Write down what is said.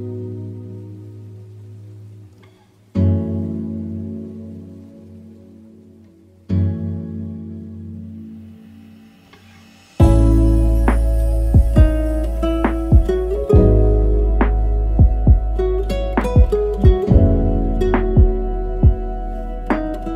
(no speech)